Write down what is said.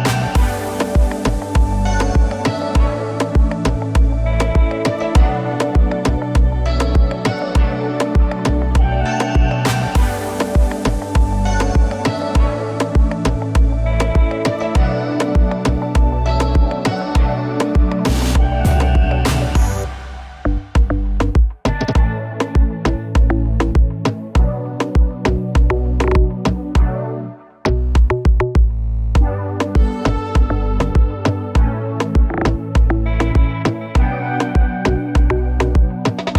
(no speech)